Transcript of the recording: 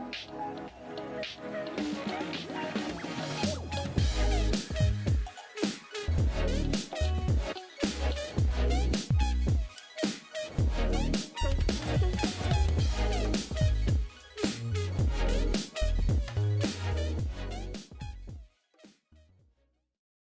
(no speech)